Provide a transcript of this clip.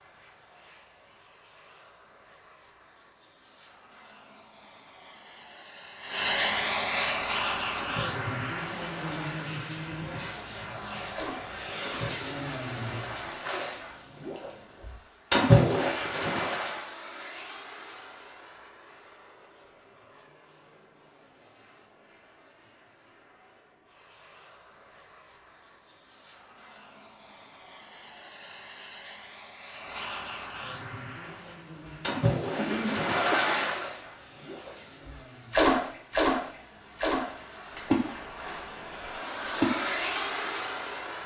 (no speech)